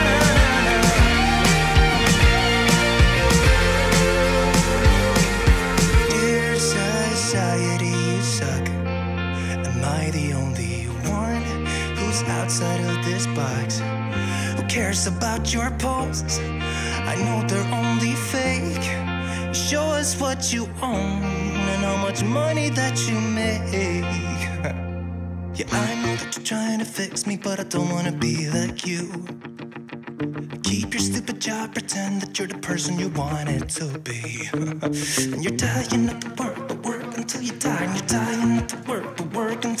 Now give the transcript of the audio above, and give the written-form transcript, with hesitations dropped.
Dear society, you suck. Am I the only one who's outside of this box? Who cares about your posts? I know they're only fake. Show us what you own and how much money that you make. Yeah, I know that you're trying to fix me, but I don't wanna be like you. Keep your stupid job, pretend that you're the person you wanted to be. And you're dying not to work, but work until you die. And you're dying not to work, but work until